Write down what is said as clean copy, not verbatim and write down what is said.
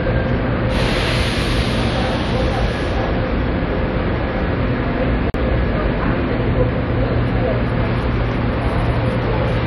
(no speech)